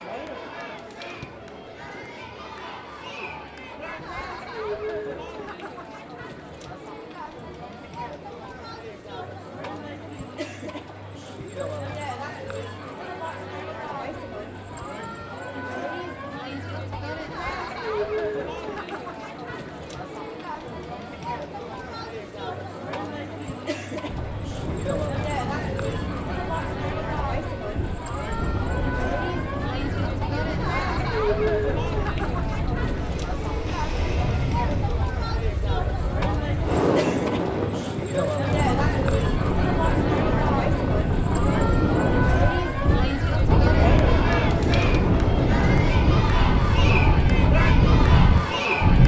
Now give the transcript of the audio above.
(no speech)